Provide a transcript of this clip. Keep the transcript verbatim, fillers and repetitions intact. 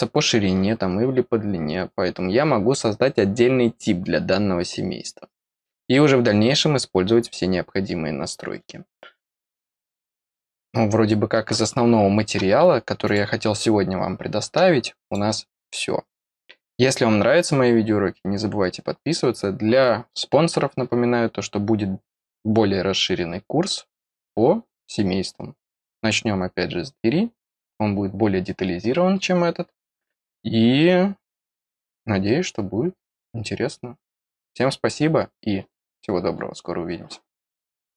по ширине там, или по длине. Поэтому я могу создать отдельный тип для данного семейства. И уже в дальнейшем использовать все необходимые настройки. Ну, вроде бы как из основного материала, который я хотел сегодня вам предоставить, у нас все. Если вам нравятся мои видеоуроки, не забывайте подписываться. Для спонсоров напоминаю то, что будет более расширенный курс по семействам. Начнем опять же с двери. Он будет более детализирован, чем этот. И надеюсь, что будет интересно. Всем спасибо и всего доброго. Скоро увидимся.